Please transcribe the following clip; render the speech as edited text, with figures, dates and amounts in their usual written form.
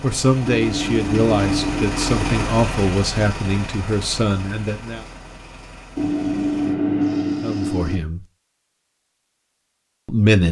For some days she had realized that something awful was happening to her son and that now come for him. Minute.